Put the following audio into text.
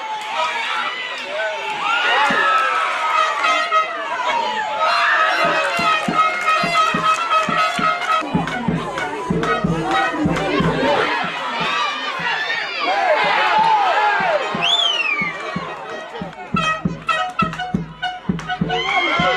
(no speech)